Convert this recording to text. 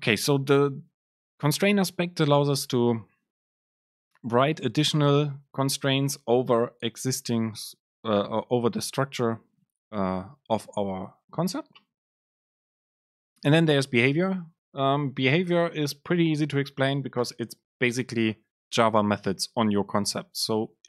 Okay, so the constraint aspect allows us to write additional constraints over existing, over the structure of our concept. And then there's behavior. Behavior is pretty easy to explain because it's basically Java methods on your concept. So